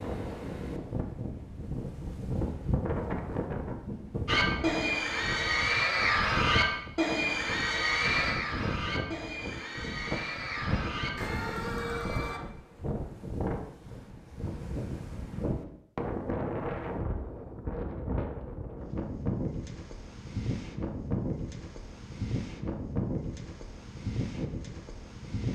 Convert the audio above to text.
(no speech)